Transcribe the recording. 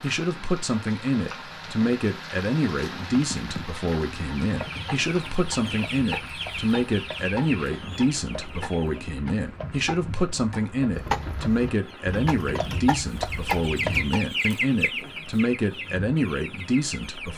He should have put something in it to make it, at any rate, decent before we came in. He should have put something in it to make it, at any rate, decent before we came in. He should have put something in it to make it, at any rate, decent before we came in. In it to make it, at any rate, decent before